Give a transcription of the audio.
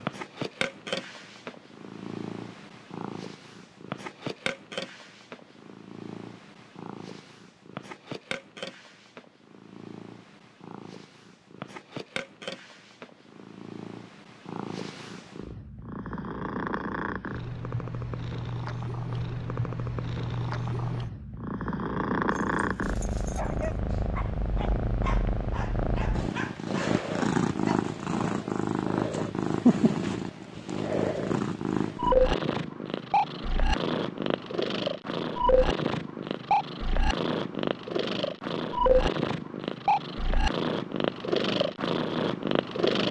(no speech)